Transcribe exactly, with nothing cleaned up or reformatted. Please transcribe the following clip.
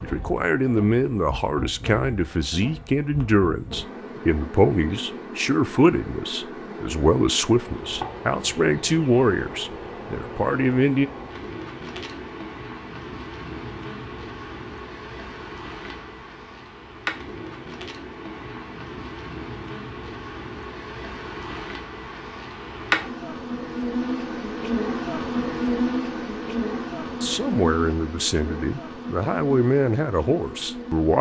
It required in the men the hardest kind of physique and endurance. In the ponies, sure-footedness, as well as swiftness. Out sprang two warriors and a party of Indians. Somewhere in the vicinity, the highwayman had a horse.